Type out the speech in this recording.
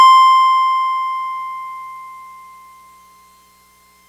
(no speech)